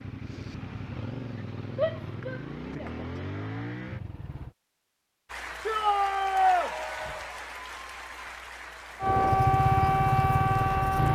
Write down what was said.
(no speech)